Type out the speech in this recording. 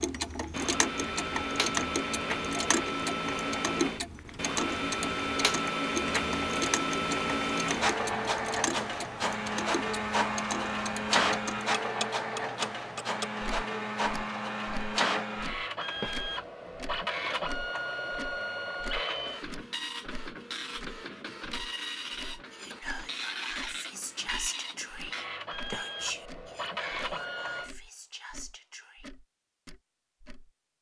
(no speech)